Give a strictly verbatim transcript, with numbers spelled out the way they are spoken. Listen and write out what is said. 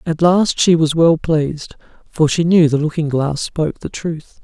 At last she was well pleased, for she knew the looking-glass spoke the truth.